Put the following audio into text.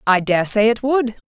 I dare say it would.